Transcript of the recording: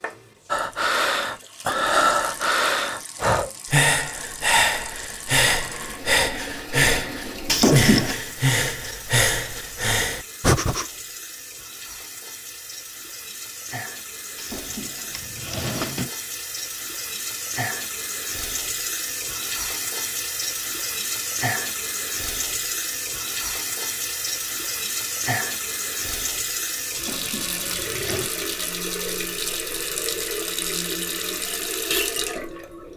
(no speech)